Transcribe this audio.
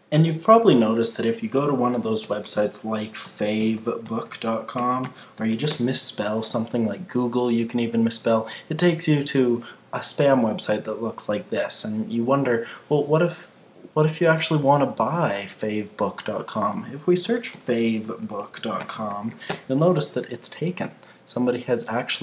And you've probably noticed that if you go to one of those websites like favebook.com, or you just misspell something like Google, you can even misspell, it takes you to a spam website that looks like this. And you wonder, well, what if you actually want to buy favebook.com? If we search favebook.com, you'll notice that it's taken. Somebody has actually